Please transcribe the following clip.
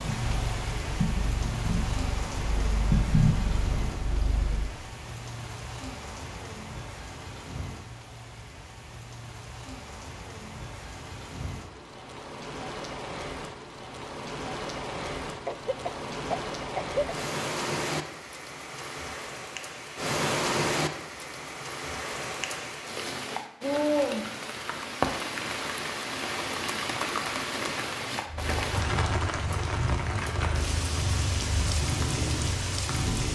(no speech)